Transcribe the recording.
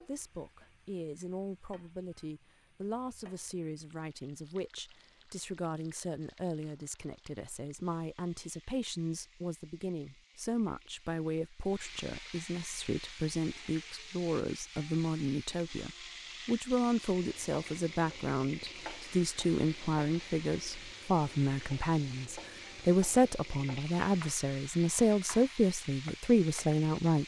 This book is, in all probability, the last of a series of writings of which, disregarding certain earlier disconnected essays, my Anticipations was the beginning. So much by way of portraiture is necessary to present the explorers of the modern utopia, which will unfold itself as a background to these two inquiring figures. Far from their companions, they were set upon by their adversaries and assailed so fiercely that 3 were slain outright.